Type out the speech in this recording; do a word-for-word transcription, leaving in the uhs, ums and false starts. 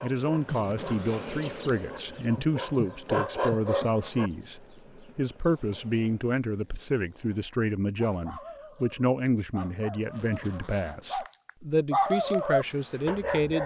At his own cost, he built three frigates and two sloops to explore the South Seas, his purpose being to enter the Pacific through the Strait of Magellan, which no Englishman had yet ventured to pass. The decreasing pressures that indicated